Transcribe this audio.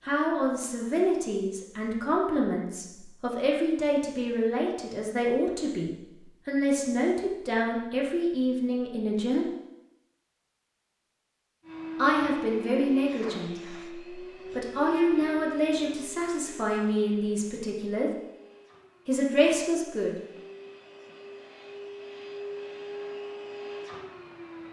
How are the civilities and compliments of every day to be related as they ought to be, unless noted down every evening in a journal? I have been very negligent, but are you now at leisure to satisfy me in these particulars? His address was good,